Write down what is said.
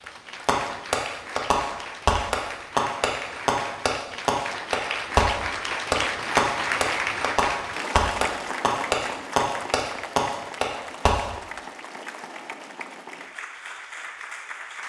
(no speech)